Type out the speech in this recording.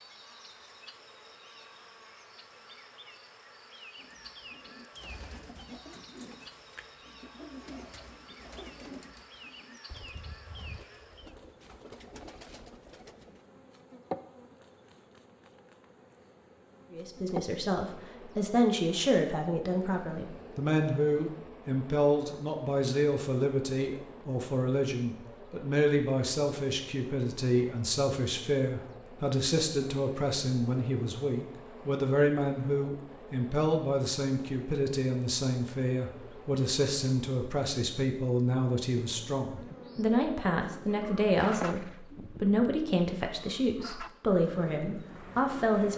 Business herself, as then she assured having it done properly. The men who, impelled not by zeal for liberty or for religion, but merely by selfish cupidity and selfish fear, had assisted to oppress him when he was weak, were the very men who, impelled by the same cupidity and the same fear, would assist him to oppress his people now that he was strong. The night passed, the next day also, but nobody came to fetch the shoes. Bully for him, off fell his